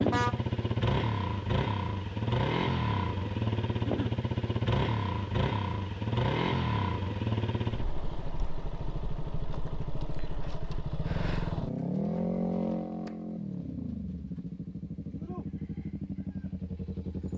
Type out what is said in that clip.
(no speech)